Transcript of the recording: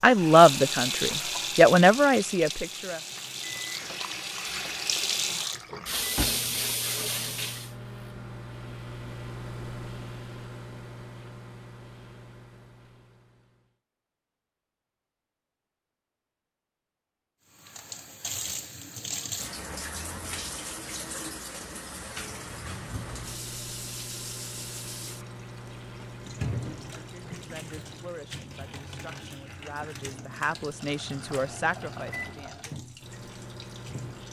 I love the country, yet whenever I see a picture of... rendered flourishing by the destruction which ravages the hapless nations who are sacrificed to the